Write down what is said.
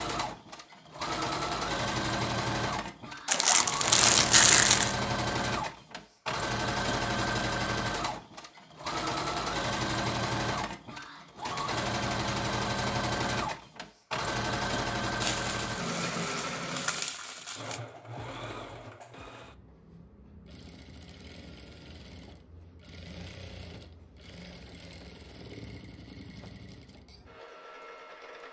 (no speech)